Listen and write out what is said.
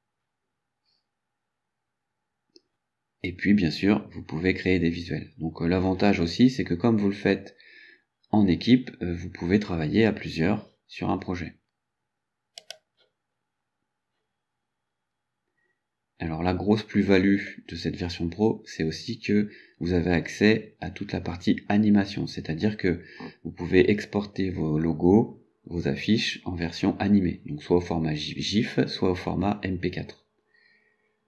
Et puis bien sûr, vous pouvez créer des visuels. Donc l'avantage aussi, c'est que comme vous le faites en équipe, vous pouvez travailler à plusieurs sur un projet. Alors la grosse plus-value de cette version Pro, c'est aussi que vous avez accès à toute la partie animation, c'est-à-dire que vous pouvez exporter vos logos, vos affiches en version animée, donc soit au format GIF, soit au format MP4.